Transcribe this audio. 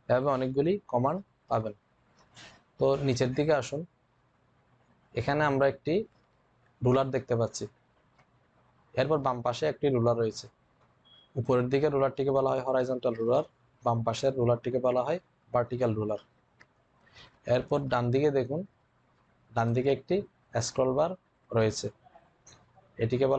এভাবে অনেকগুলি কমান্ড পাবেন। তো নিচের দিকে আসুন, এখানে আমরা একটি রুলার দেখতে পাচ্ছি, এরপর বাম পাশে একটি রুলার রয়েছে। উপরের দিকে রুলারটিকে বলা হয় হরাইজন্টাল রুলার, বাম পাশের রুলারটিকে বলা হয় ভার্টিক্যাল রুলার। এরপর ডান দিকে দেখুন, ডান দিকে একটি স্ক্রল বার রয়েছে, এটিকে